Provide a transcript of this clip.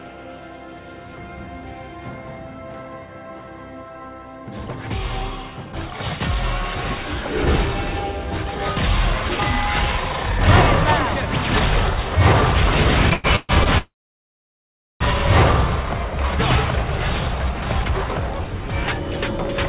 (no speech)